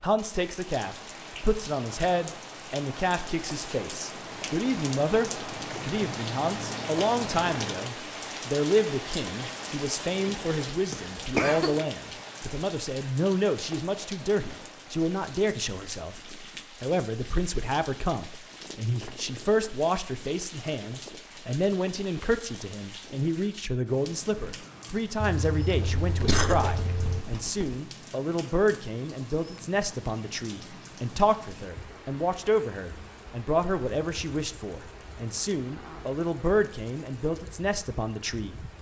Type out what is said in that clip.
Hans takes the calf, puts it on his head, and the calf kicks his face. "Good evening, mother." "Good evening, Hans." A long time ago there lived a king who was famed for his wisdom through all the land. But the mother said, "No, she is much too dirty. She will not dare to show herself." However, the prince would have her come, and she first washed her face and hands, and then went in and curtsied to him, and he reached her the golden slipper. 3 times every day she went to it to cry, and soon a little bird came and built its nest upon the tree, and talked with her, and watched over her, and brought her whatever she wished for. And soon a little bird came and built its nest upon the tree,